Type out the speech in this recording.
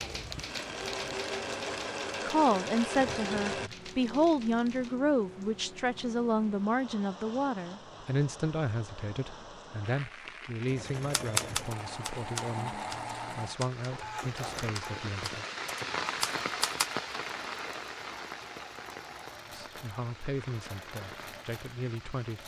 called and said to her, "Behold yonder grove which stretches along the margin of the water." An instant I hesitated, and then, releasing my breath upon the supporting awning, I swung out into space at the end of it. The hard pavements up there, projected nearly 20